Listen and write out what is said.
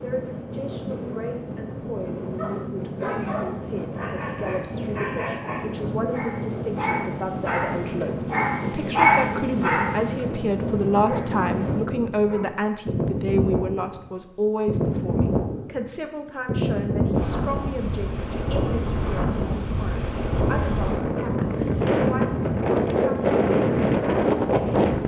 There is a suggestion of grace and poise in the movement of Simcoe's head as he gallops through the bush, which was one of his distinctions above the other antelopes. The picture of that Kuluman, as he appeared for the last time, looking over the Antique the day we were lost, was always before me. Had several times shown that he strongly objected to any interference with his quarry. Other dogs, Kaffirs, and even white men, were somewhat more